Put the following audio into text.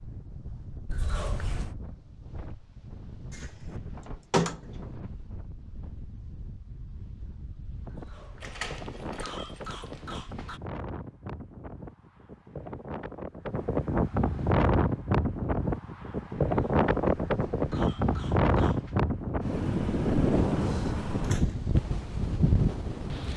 (no speech)